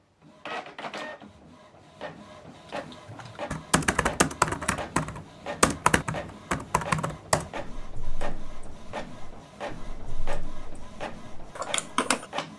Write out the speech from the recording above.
(no speech)